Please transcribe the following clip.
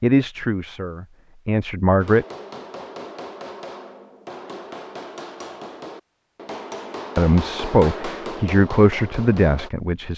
"It is true, sir," answered Margaret. Adams spoke, he drew closer to the desk at which his